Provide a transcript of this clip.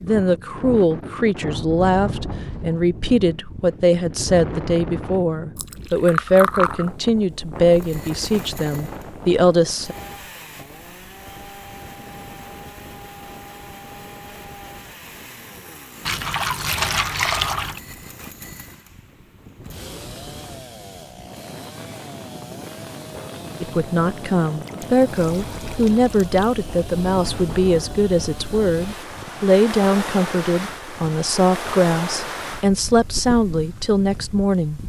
Then the cruel creatures laughed and repeated what they had said the day before. But when Ferko continued to beg and beseech them, the eldest said, it would not come. Ferko, who never doubted that the mouse would be as good as its word, lay down comforted on the soft grass and slept soundly till next morning.